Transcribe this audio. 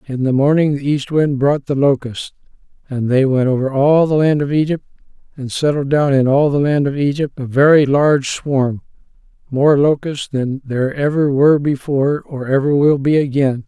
In the morning the east wind brought the locusts, and they went over all the land of Egypt, and settled down in all the land of Egypt, a very large swarm, more locusts than there ever were before or ever will be again.